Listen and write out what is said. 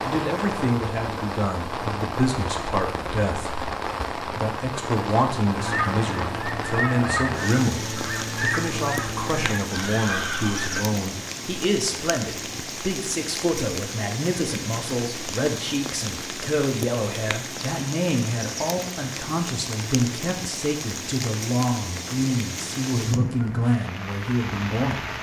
He did everything that had to be done of the business part of death. That extra wantonness of misery thrown in so grimly to finish off the crushing of a mourner who was alone. He is splendid. Big 6-footer with magnificent muscles, red cheeks, and curly yellow hair. That name had all unconsciously been kept sacred to the long, green, seaward-looking glen where he had been born.